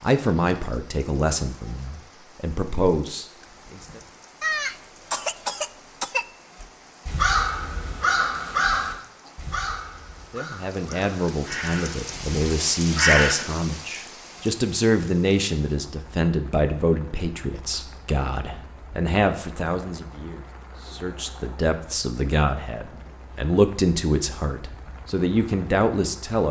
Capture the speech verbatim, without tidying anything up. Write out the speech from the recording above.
I, for my part, take a lesson from them and propose. They'll have an admirable time of it when they receive zealous homage. Just observe the nation that is defended by devoted patriots, God, and have for thousands of years searched the depths of the Godhead and looked into its heart, so that you can doubtless tell